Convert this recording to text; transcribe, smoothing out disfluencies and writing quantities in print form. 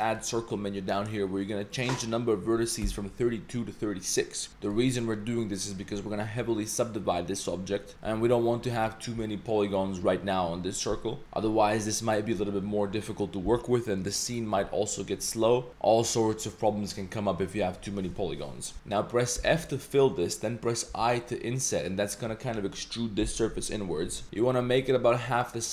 add circle menu down here, where you're going to change the number of vertices from 32 to 36. The reason we're doing this is because we're going to heavily subdivide this object, and we don't want to have too many polygons right now on this circle. Otherwise, this might be a little bit more difficult to work with, and the scene might also get slow. All sorts of problems can come up if you have too many polygons. Now press F to fill this, then press I to inset, and that's going to kind of extrude this surface inwards. You want to make it about half the